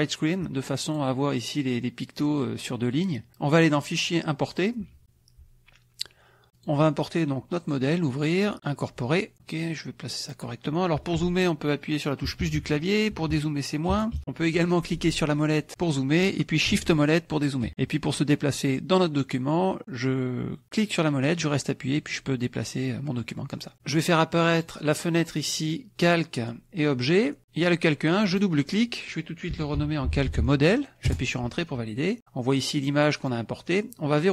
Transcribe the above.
widescreen de façon à avoir ici les pictos sur 2 lignes. On va aller dans Fichier, Importer. On va importer donc notre modèle, ouvrir, incorporer. Ok, je vais placer ça correctement. Alors pour zoomer, on peut appuyer sur la touche plus du clavier. Pour dézoomer, c'est moins. On peut également cliquer sur la molette pour zoomer et puis Shift molette pour dézoomer. Et puis pour se déplacer dans notre document, je clique sur la molette, je reste appuyé puis je peux déplacer mon document comme ça. Je vais faire apparaître la fenêtre ici Calque et Objet. Il y a le calque 1, je double-clique, je vais tout de suite le renommer en calque modèle. J'appuie sur Entrée pour valider. On voit ici l'image qu'on a importée. On va verrouiller